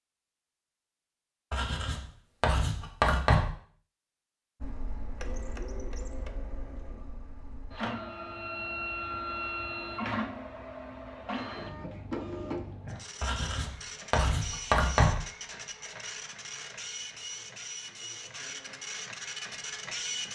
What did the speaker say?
(no speech)